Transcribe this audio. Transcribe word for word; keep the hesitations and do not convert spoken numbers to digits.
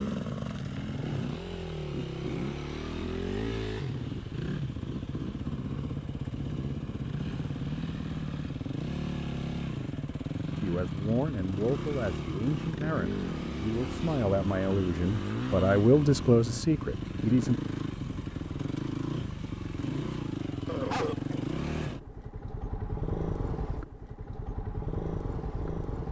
You as worn and woeful as the ancient mariner. You will smile at my illusion, but I will disclose a secret. It isn't...